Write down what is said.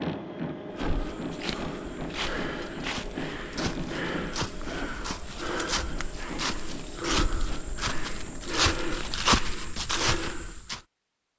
(no speech)